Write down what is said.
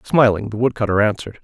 Smiling, the woodcutter answered,